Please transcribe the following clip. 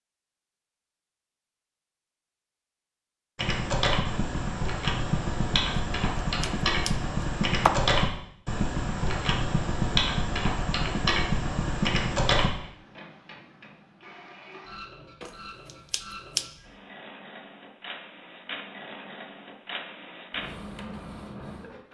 (no speech)